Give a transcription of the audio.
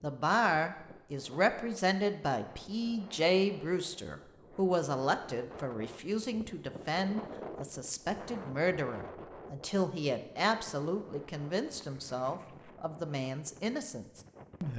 The bar is represented by P.J. Brewster, who was elected for refusing to defend the suspected murderer until he had absolutely convinced himself of the man's innocence.